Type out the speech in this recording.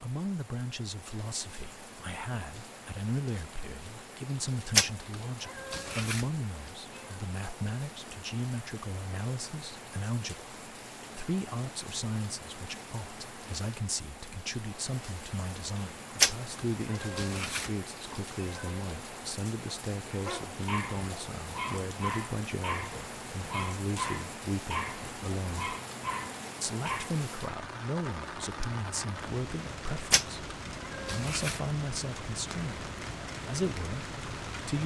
Among the branches of philosophy, I had, at an earlier period, given some attention to logic, and among those, of the mathematics to geometrical analysis and algebra, 3 arts or sciences which ought, as I conceive, to contribute something to my design. I passed through the intervening streets as quickly as they might, ascended the staircase of the new domicile, were admitted by Jerry, and found Lucy weeping, alone. Select from the crowd, no one whose opinion seemed worthy of preference, unless I found myself constrained, as it were,